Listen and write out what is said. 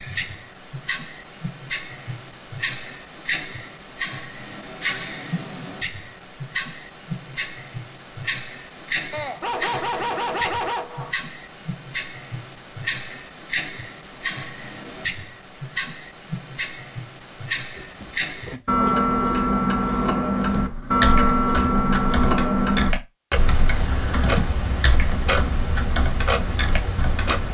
(no speech)